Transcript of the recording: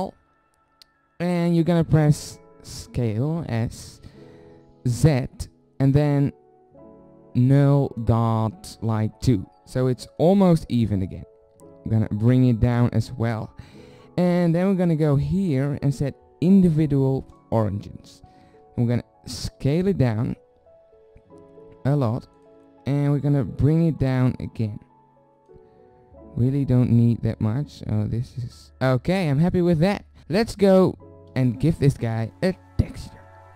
and you're gonna press scale as Z and then 0.2, so it's almost even again. I'm gonna bring it down as well, and then we're gonna go here and set individual origins. We're gonna scale it down a lot, and we're gonna bring it down again. Really don't need that much. Oh, this is okay. I'm happy with that. Let's go and give this guy a texture.